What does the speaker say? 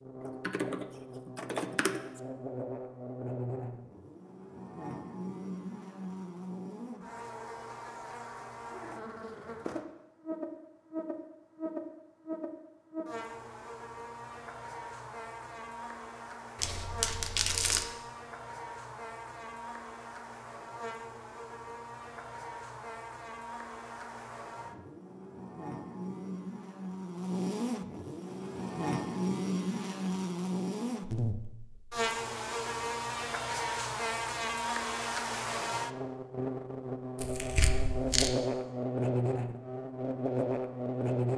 (no speech)